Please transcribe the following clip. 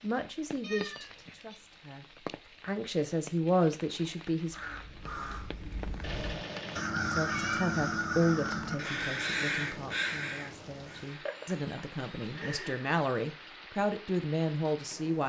Much as he wished to trust her, anxious as he was that she should be his to tell her all that had taken place at Litton Park in the last day or two. President of the company, Mr. Mallory, crowded through the manhole to see why